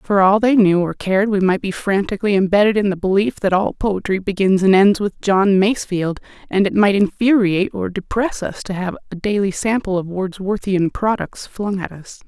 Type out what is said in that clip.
For all they knew or cared, we might be frantically embedded in the belief that all poetry begins and ends with John Masefield, and it might infuriate or depress us to have a daily sample of Wordsworthian products flung at us.